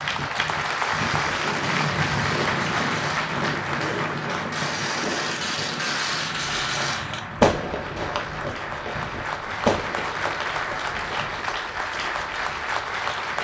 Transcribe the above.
(no speech)